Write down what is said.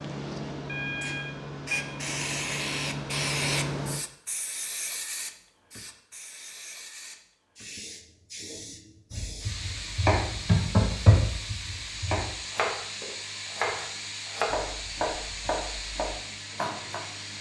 (no speech)